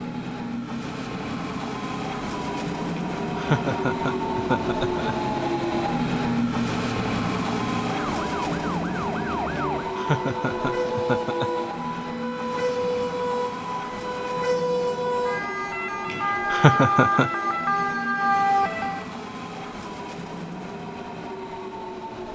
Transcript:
(no speech)